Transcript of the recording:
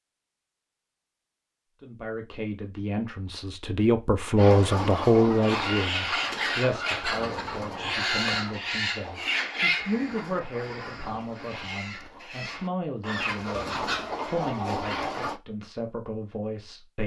Barricaded the entrances to the upper floors of the whole right room, lest the power force should become enriched himself. She smoothed her hair with the palm of her hand and smiled into the mirror, humming with her thick and sepulchral voice.